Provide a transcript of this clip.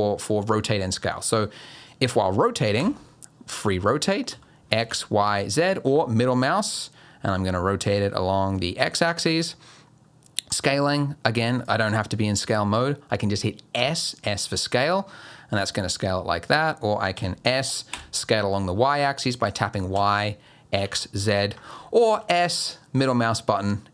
for rotate and scale. So if while rotating, free rotate, X, Y, Z, or middle mouse, and I'm going to rotate it along the X axis. Scaling, again, I don't have to be in scale mode. I can just hit S for scale, and that's going to scale it like that. Or I can S, scale along the Y axis by tapping Y, X, Z, or S, middle mouse button,